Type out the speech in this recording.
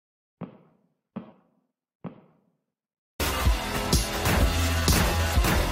(no speech)